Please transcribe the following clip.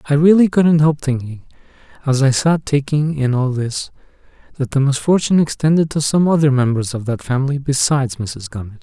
I really couldn't help thinking, as I sat taking in all this, that the misfortune extended to some other members of that family besides Mrs. Gummidge.